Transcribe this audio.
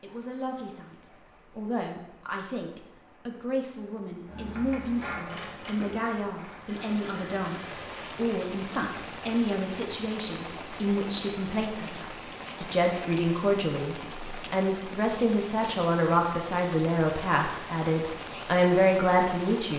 It was a lovely sight, although, I think, a graceful woman is more beautiful in the galliard than any other dance, or, in fact, any other situation in which she can place herself. Jed's greeting cordially, and resting his satchel on a rock beside the narrow path, added, "I am very glad to meet you.